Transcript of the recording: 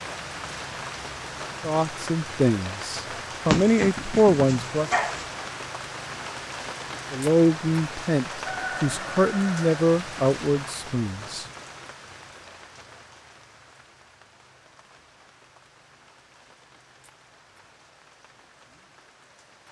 thoughts and things. How many a poor one's blessed. The low green tent, whose curtain never outward swings.